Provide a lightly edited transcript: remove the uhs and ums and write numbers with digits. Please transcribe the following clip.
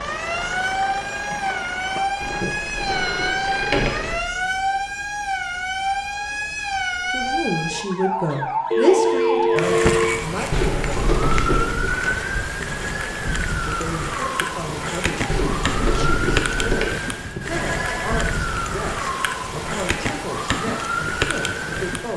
To whom she would go. This street